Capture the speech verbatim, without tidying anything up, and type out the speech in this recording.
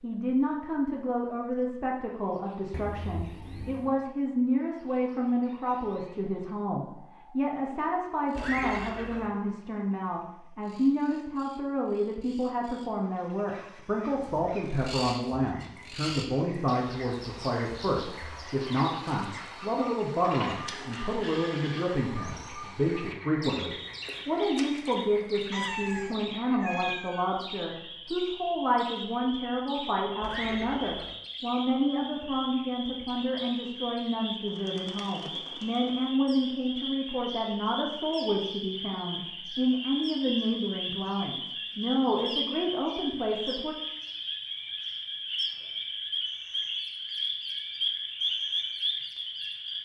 He did not come to gloat over the spectacle of destruction. It was his nearest way from the necropolis to his home. Yet a satisfied smile hovered around his stern mouth as he noticed how thoroughly the people had performed their work. Sprinkle salt and pepper on the lamb. Turn the bony side towards the fire first. If not fast, rub a little butter on it and put a little in the dripping pan. Bake it frequently. What a useful gift this must be to an animal like the lobster, whose whole life is one terrible fight after another. While many of the throng began to plunder and destroy Nun's deserted home, men and women came to report that not a soul was to be found in any of the neighboring dwellings. No, it's a great open place supported.